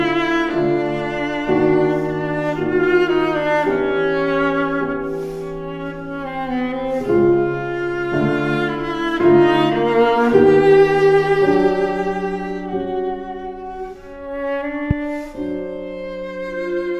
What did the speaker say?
(no speech)